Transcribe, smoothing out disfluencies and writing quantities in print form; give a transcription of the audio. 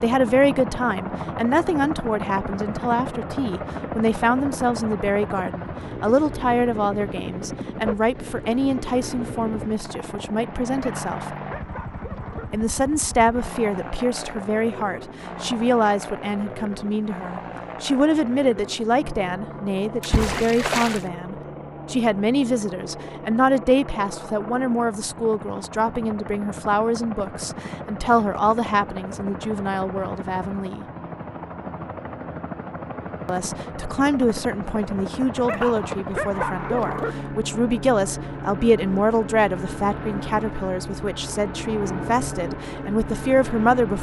They had a very good time, and nothing untoward happened until after tea, when they found themselves in the berry garden, a little tired of all their games, and ripe for any enticing form of mischief which might present itself. In the sudden stab of fear that pierced her very heart, she realized what Anne had come to mean to her. She would have admitted that she liked Anne, nay, that she was very fond of Anne. She had many visitors, and not a day passed without one or more of the schoolgirls dropping in to bring her flowers and books, and tell her all the happenings in the juvenile world of Avonlea. To climb to a certain point in the huge old willow tree before the front door, which Ruby Gillis, albeit in mortal dread of the fat green caterpillars with which said tree was infested, and with the fear of her mother before